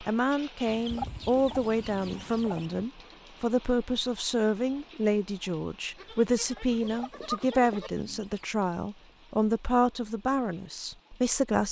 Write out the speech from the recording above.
A man came all the way down from London for the purpose of serving Lady George with a subpoena to give evidence at the trial on the part of the Baroness. Mr. Glass